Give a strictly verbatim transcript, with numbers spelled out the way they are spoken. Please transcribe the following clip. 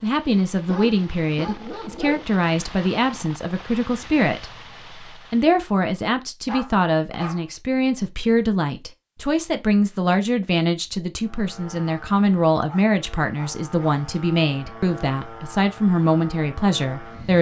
The happiness of the waiting period is characterized by the absence of a critical spirit, and therefore is apt to be thought of as an experience of pure delight. The choice that brings the larger advantage to the two persons in their common role of marriage partners is the one to be made. Prove that, aside from her momentary pleasure, there